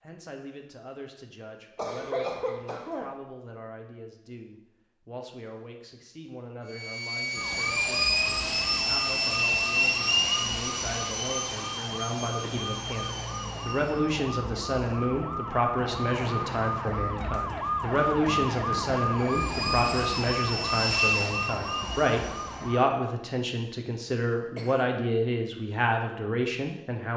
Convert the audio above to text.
Hence I leave it to others to judge whether it be not probable that our ideas do, whilst we are awake, succeed one another in our minds at certain distances, not much unlike the images in the inside of a lantern turned round by the heat of a candle. The revolutions of the sun and moon, the properest measures of time for mankind. The revolutions of the sun and moon, the properest measures of time for mankind. Right, we ought with attention to consider what idea it is we have of duration, and how